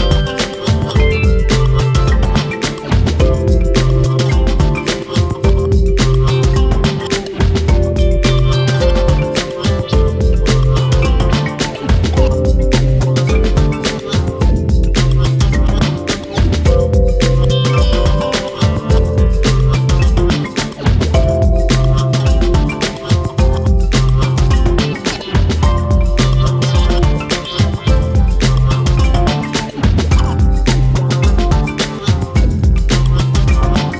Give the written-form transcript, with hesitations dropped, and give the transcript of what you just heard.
(no speech)